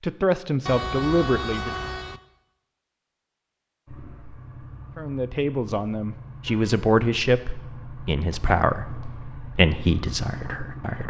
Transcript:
to thrust himself deliberately to turn the tables on them. She was aboard his ship, in his power, and he desired her.